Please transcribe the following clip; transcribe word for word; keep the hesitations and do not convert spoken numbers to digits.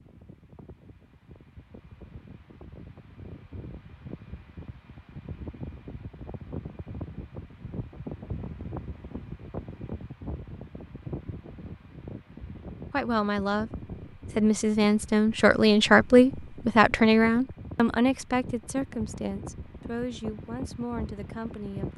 "Quite well, my love," said Missus Vanstone shortly and sharply, without turning round. "Some unexpected circumstance throws you once more into the company of